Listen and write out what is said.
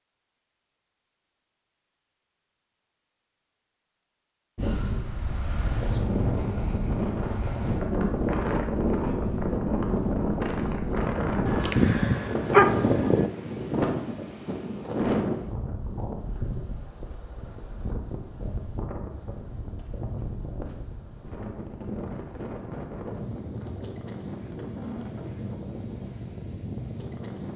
(no speech)